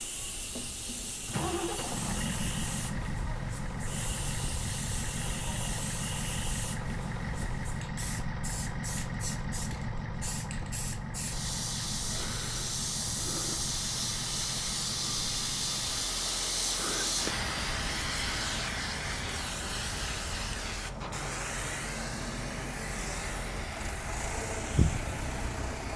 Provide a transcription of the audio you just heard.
(no speech)